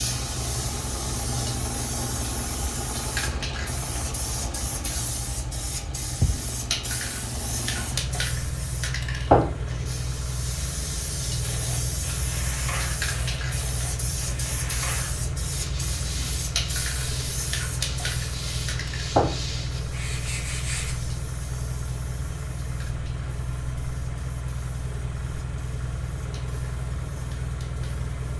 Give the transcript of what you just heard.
(no speech)